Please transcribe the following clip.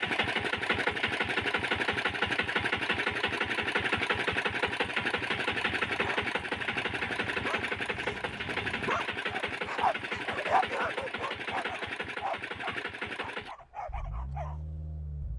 (no speech)